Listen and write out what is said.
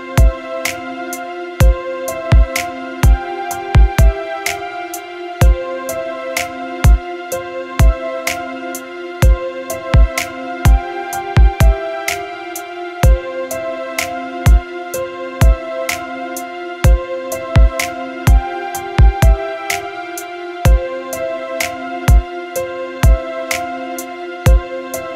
(no speech)